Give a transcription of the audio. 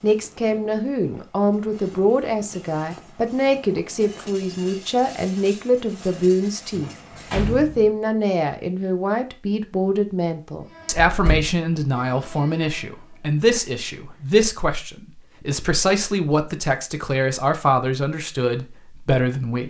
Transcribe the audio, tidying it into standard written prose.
Next came Nahum, armed with a broad assegai, but naked except for his mucha and necklet of baboon's teeth, and with them Nanea in her white bead-bordered mantle. Affirmation and denial form an issue, and this issue, this question, is precisely what the text declares our fathers understood better than we.